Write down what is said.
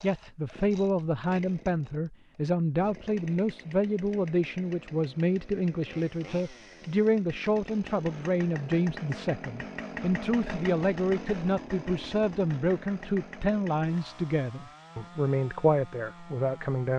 Yet the fable of the Highland Panther is undoubtedly the most valuable addition which was made to English literature during the short and troubled reign of James II. In truth, the allegory could not be preserved unbroken through 10 lines together. Remained quiet there without coming down.